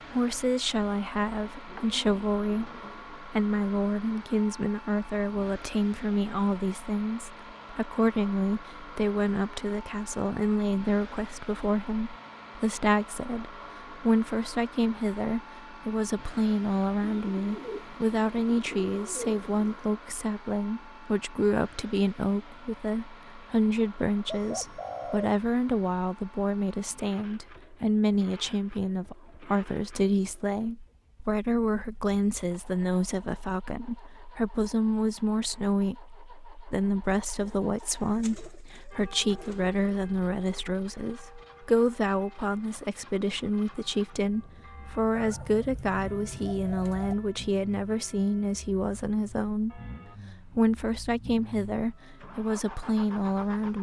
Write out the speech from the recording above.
Horses shall I have, and chivalry, and my lord and kinsman Arthur will obtain for me all these things. Accordingly, they went up to the castle and laid their request before him. The stag said, When first I came hither, it was a plain all around me, without any trees save one oak sapling, which grew up to be an oak with 100 branches. But ever and a while the boar made a stand, and many a champion of Arthur's did he slay. Brighter were her glances than those of a falcon. Her bosom was more snowy than the breast of the white swan, her cheek redder than the reddest roses. Go thou upon this expedition with the chieftain, for as good a guide was he in a land which he had never seen as he was in his own. When first I came hither, it was a plain all around me.